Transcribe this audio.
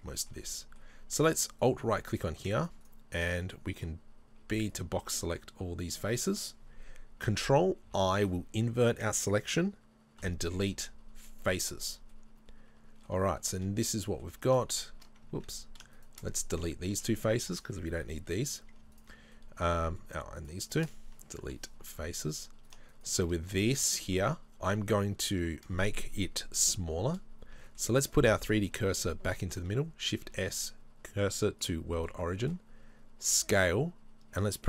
most of this. So let's Alt right click on here, and we can B to box select all these faces. Control I will invert our selection and delete faces. Alright, so this is what we've got. Whoops. Let's delete these two faces because we don't need these. And these two. Delete faces. So with this here, I'm going to make it smaller. So let's put our 3D cursor back into the middle. Shift S, cursor to world origin, scale, and let's